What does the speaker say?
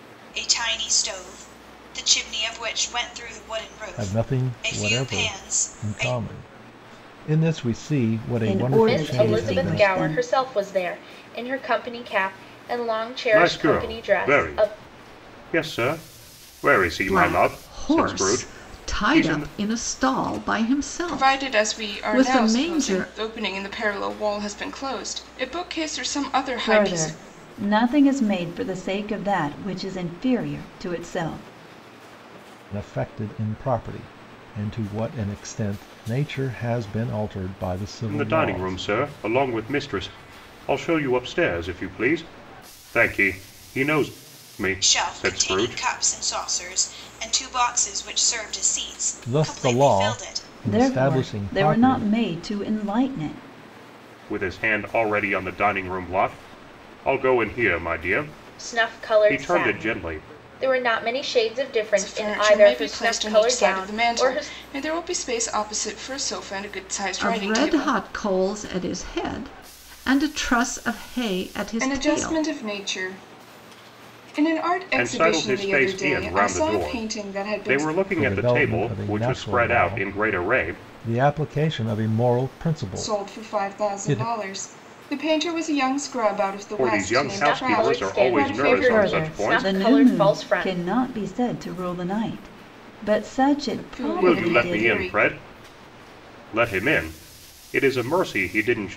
a tiny stove, the chimney of which went through the wooden roof, have nothing whatever in common. In this we see what a wonderful change has been. Miss Elizabeth Gower herself was there, in her company cap and long cherished company dress. Very. Yes, sir. Where is he, my love? Horse, tied up in a stall by himself. Provided as we are now supposing, the opening in the parallel wall has been closed, a bookcase or some other high piece. Nothing is made for the sake of that which is inferior to itself. Affected in property, and to what an extent nature has been altered by the civil laws. In the dining room, sir, along with mistress. I'll show you upstairs, if you please. Thank ye. He knows me, shelf said Scrooge. Containing cups and saucers, and 2 boxes which served as seats. Thus the law, in establishing property, they were not made to enlighten it. With his hand already on the dining room lock, I'll go in here, my dear. Snuff-colored satin. He turned it gently. There were not many shades of difference in either her snuff-colored gown or her... And there will be space opposite for a sofa and a good-sized writing table. Red-hot coals at his head, and a truss of hay at his tail. An adjustment of nature. In an art exhibition the other day, I saw a painting that had been... They were looking at the table, which was spread out in great array. The application of a moral principle. Sold for $5,000. The painter was a young scrub out of the West. These young housekeepers are always nervous on such points. The new moon cannot be said to rule the night, but such it probably did. Will you let me in, Fred? Let him in. It is a mercy he didn't